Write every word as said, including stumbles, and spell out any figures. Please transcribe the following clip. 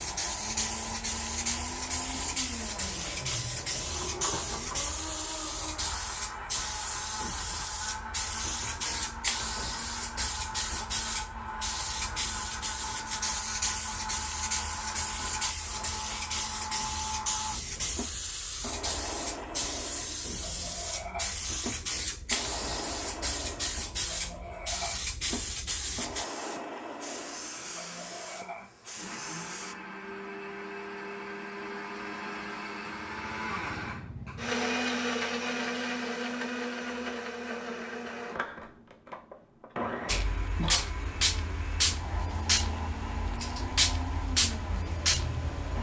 (no speech)